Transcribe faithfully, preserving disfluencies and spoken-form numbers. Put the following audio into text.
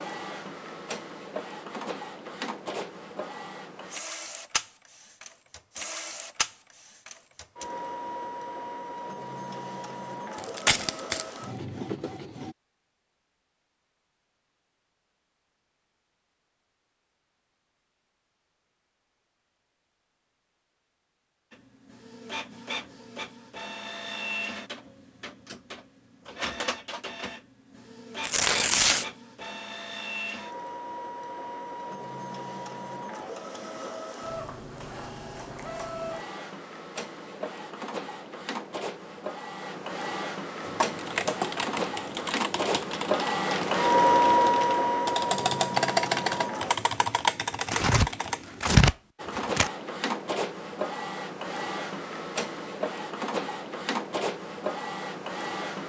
(no speech)